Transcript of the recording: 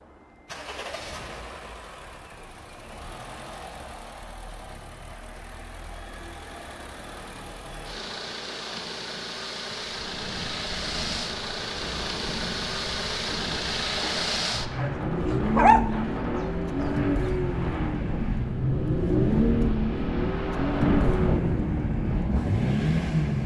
(no speech)